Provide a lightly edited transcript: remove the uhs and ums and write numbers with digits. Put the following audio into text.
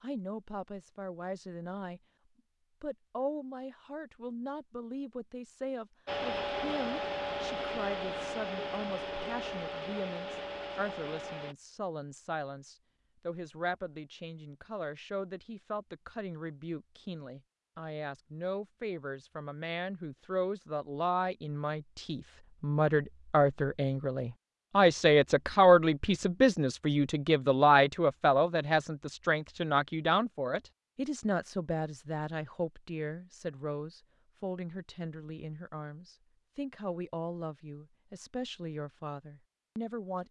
I know Papa is far wiser than I, but oh, my heart will not believe what they say of him," she cried with sudden, almost passionate vehemence. Arthur listened in sullen silence, though his rapidly changing color showed that he felt the cutting rebuke keenly. "I ask no favors from a man who throws that lie in my teeth," muttered Arthur angrily. "I say it's a cowardly piece of business for you to give the lie to a fellow that hasn't the strength to knock you down for it." "It is not so bad as that, I hope, dear," said Rose, folding her tenderly in her arms. "Think how we all love you, especially your father. I never want